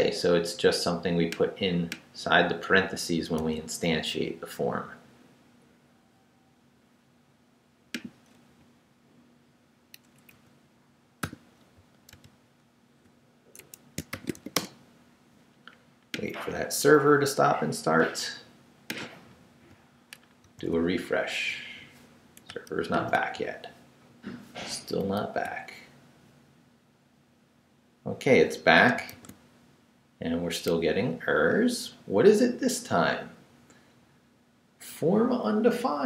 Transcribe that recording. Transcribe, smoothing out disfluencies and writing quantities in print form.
Okay, so it's just something we put inside the parentheses when we instantiate the form. Wait for that server to stop and start. Do a refresh. Server's not back yet. Still not back. Okay, it's back. And we're still getting errors. What is it this time? Form undefined.